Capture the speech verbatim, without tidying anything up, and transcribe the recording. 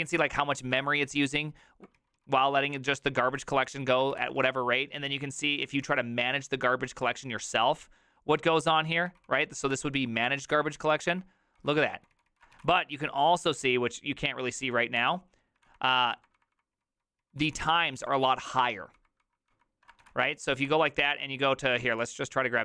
can see like how much memory it's using while letting it just the garbage collection go at whatever rate. And then you can see if you try to manage the garbage collection yourself, what goes on here, right? So this would be managed garbage collection. Look at that. But you can also see, which you can't really see right now, uh, the times are a lot higher, right? So if you go like that and you go to here, let's just try to grab